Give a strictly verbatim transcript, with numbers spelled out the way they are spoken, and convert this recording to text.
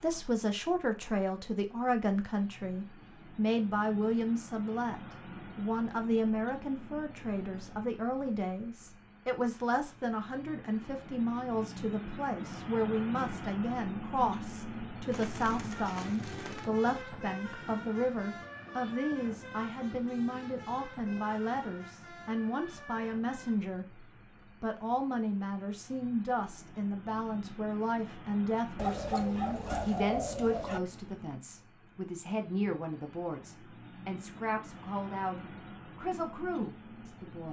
This was a shorter trail to the Oregon country, made by William Sublette, one of the American fur traders of the early days. It was less than a hundred and fifty miles to the place where we must again cross to the south side, the left bank of the river. Of these I had been reminded often by letters, and once by a messenger, but all money matters seemed dust in the balance where life and death were swinging. He then stood close to the fence, with his head near one of the boards, and Scraps called out, "Krizzle Crew," to the boy.